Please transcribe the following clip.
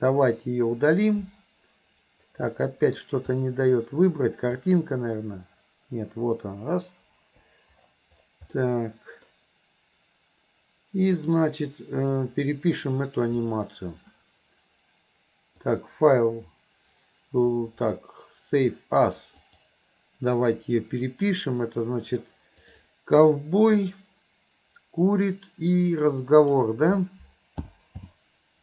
Давайте ее удалим. Так, опять что-то не дает выбрать. Картинка, наверное. Нет, вот он. Раз. Так. И, значит, перепишем эту анимацию. Так, файл. Так, save as. Давайте ее перепишем. Это значит ковбой курит и разговор, да?